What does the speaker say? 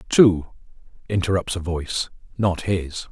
"2," interrupts a voice, not his.